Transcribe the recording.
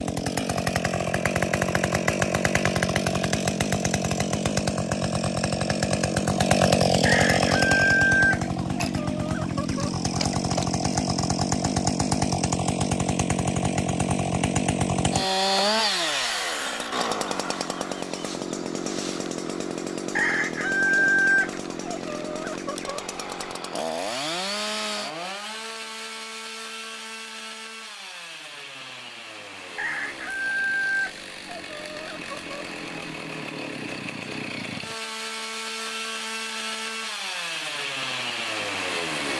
(no speech)